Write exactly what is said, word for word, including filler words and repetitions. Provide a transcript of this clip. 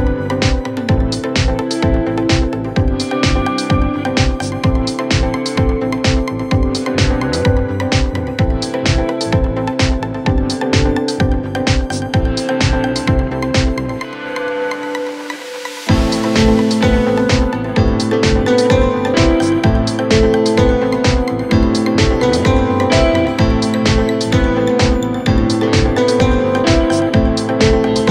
(no speech)